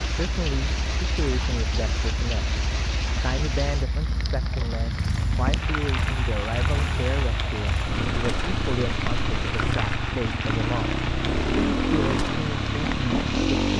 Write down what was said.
Certainly, the situation was desperate enough. A tiny band of unsuspecting men quietly awaiting the arrival of their rescuer was equally unconscious of the trapped fate of them all.